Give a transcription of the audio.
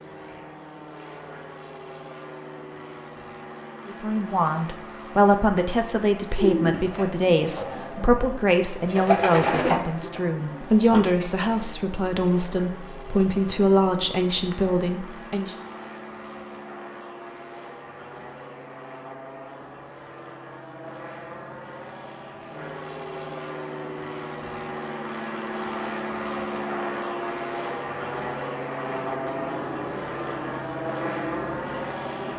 Quivering wand, while upon the tessellated pavement before the dais, purple grapes and yellow roses had been strewn. "And yonder is the house," replied Ormiston, pointing to a large ancient building.